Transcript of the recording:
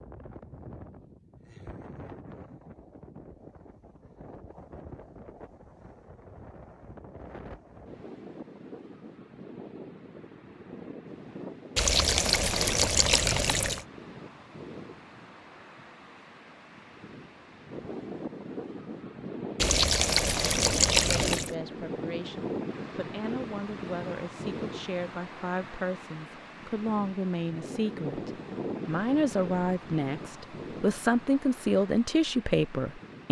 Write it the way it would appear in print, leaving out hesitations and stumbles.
But Anna wondered whether a secret shared by 5 persons could long remain a secret. Miners arrived next with something concealed in tissue paper.